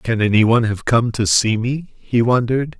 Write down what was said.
Can anyone have come to see me? He wondered.